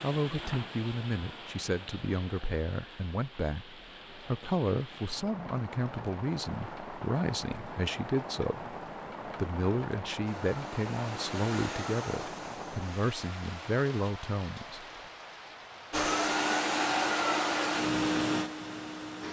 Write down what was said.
"I'll overtake you in a minute," she said to the younger pair, and went back, her color, for some unaccountable reason, rising as she did so. The miller and she then came on slowly together, conversing in very low tones.